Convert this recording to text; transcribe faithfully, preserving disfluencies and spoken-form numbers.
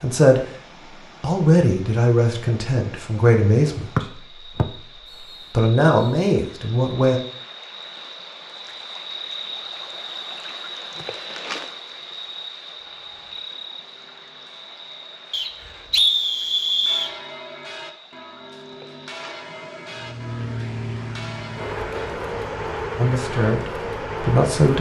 and said, "Already did I rest content from great amazement, but am now amazed in what way." Undisturbed, but not so